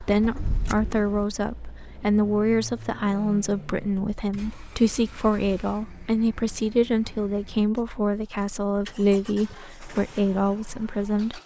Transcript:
Then Arthur rose up, and the warriors of the islands of Britain with him, to seek for Eidoel, and they proceeded until they came before the castle of Lily, where Eidoel was imprisoned.